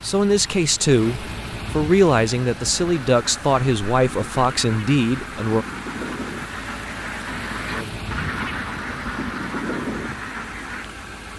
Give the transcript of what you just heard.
So in this case too, for realizing that the silly ducks thought his wife a fox indeed, and were